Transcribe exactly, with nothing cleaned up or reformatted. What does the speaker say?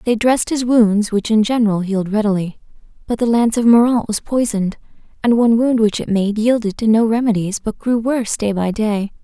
They dressed his wounds, which in general healed readily. But the lance of Moraunt was poisoned, and one wound which it made yielded to no remedies but grew worse day by day.